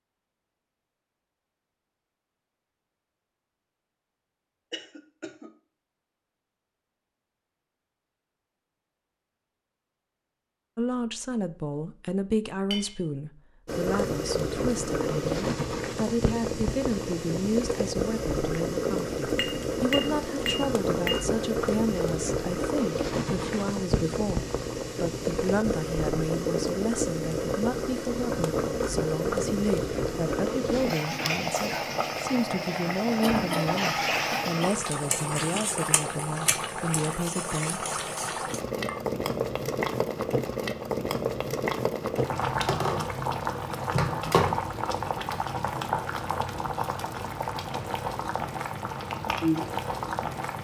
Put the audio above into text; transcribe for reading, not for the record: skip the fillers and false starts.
A large salad bowl and a big iron spoon, the latter so twisted and bent that it had evidently been used as a weapon during the conflict. You would not have troubled about such a preambilus, I think, a few hours before, but the blunder he had made was a lesson that could not be forgotten so long as he lived. That ugly clothing, I answered, seems to give you more room than you want, unless there was somebody else sitting at the knife in the opposite bank.